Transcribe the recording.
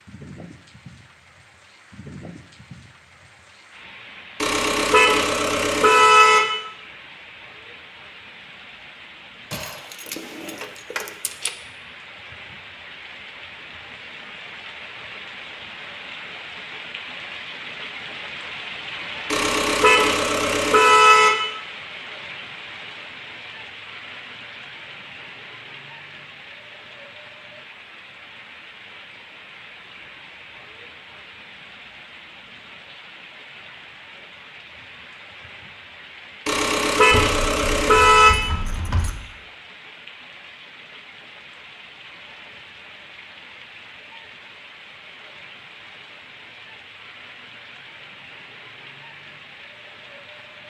(no speech)